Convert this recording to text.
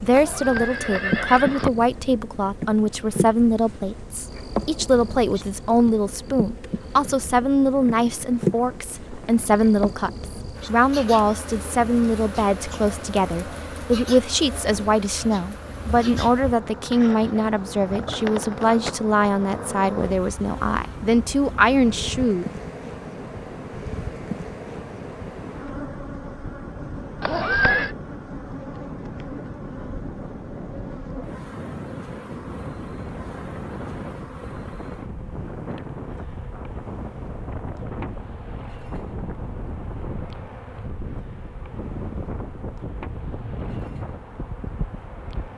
There stood a little table, covered with a white tablecloth on which were 7 little plates. Each little plate with its own little spoon, also 7 little knives and forks, and 7 little cups. Round the wall stood 7 little beds close together, with sheets as white as snow. But in order that the king might not observe it, she was obliged to lie on that side where there was no eye. Then 2 iron shoes